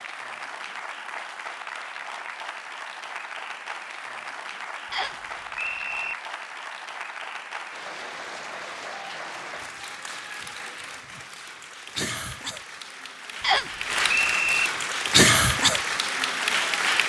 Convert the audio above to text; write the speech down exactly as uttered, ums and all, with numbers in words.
(no speech)